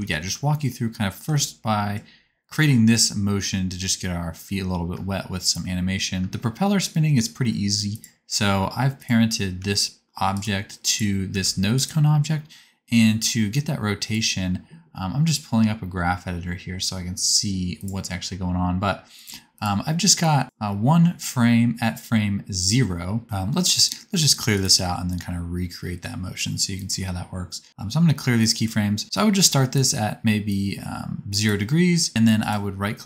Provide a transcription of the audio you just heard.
yeah, just walk you through kind of first by creating this motion to just get our feet a little bit wet with some animation. The propeller spinning is pretty easy. So I've parented this object to this nose cone object, and to get that rotation, I'm just pulling up a graph editor here so I can see what's actually going on. But I've just got one frame at frame 0. Let's just clear this out and then kind of recreate that motion so you can see how that works. So I'm going to clear these keyframes. So I would just start this at maybe 0 degrees, and then I would right